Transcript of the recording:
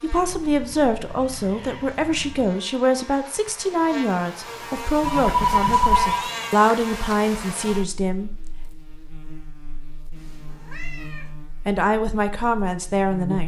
You possibly observed also that wherever she goes, she wears about 69 yards of pearl rope upon her person. Loud in the pines and cedars dim, and I with my comrades there in the night.